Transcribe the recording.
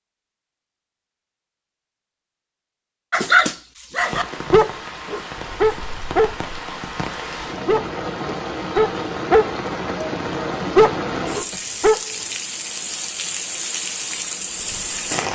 (no speech)